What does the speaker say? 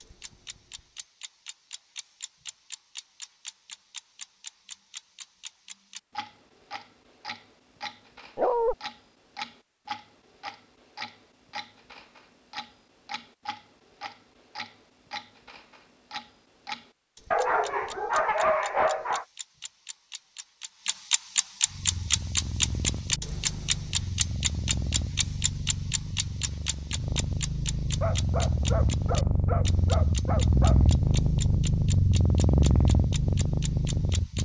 (no speech)